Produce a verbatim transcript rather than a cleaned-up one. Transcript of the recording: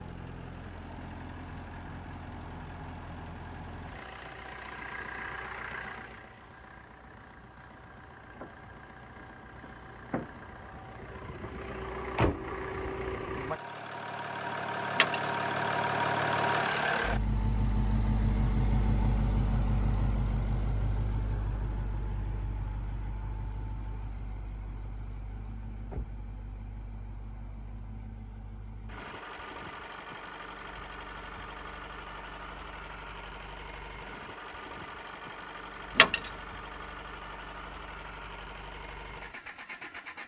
(no speech)